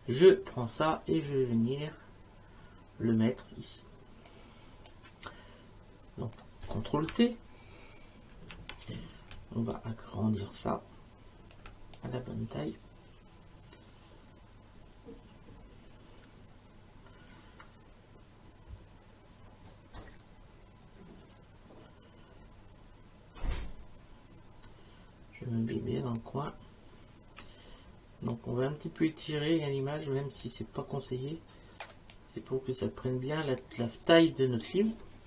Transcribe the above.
Je prends ça et je vais venir le mettre ici. Donc, CTRL T. On va agrandir ça à la bonne taille. Je me mets bien dans le coin. Donc on va un petit peu étirer l'image, même si c'est pas conseillé. C'est pour que ça prenne bien la taille de notre livre.